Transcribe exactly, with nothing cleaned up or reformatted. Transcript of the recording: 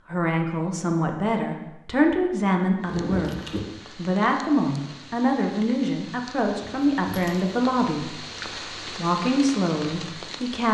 Her ankle, somewhat better, turned to examine other work. But at the moment, another Venusian approached from the upper end of the lobby. Walking slowly, he cast